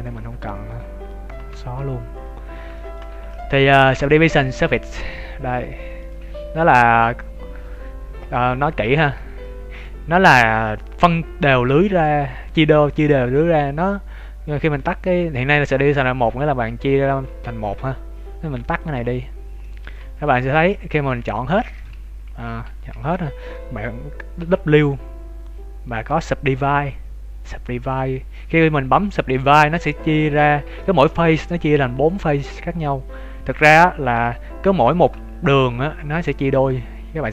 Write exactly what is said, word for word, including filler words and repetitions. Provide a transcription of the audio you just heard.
nên mình không cần xóa luôn. Thì uh, subdivision service đây, nó là uh, nói kỹ ha, nó là phân đều lưới ra, chia đô chia đều lưới ra. Nó khi mình tắt cái hiện nay là subdivision là một, nghĩa là bạn chia ra thành một ha. Nếu mình tắt cái này đi, các bạn sẽ thấy khi mình chọn hết à, chọn hết bạn W và có subdivide subdivide khi mình bấm subdivide nó sẽ chia ra cái mỗi phase, nó chia thành bốn phase khác nhau. Thực ra là cứ mỗi một đường á, nó sẽ chia đôi. Các bạn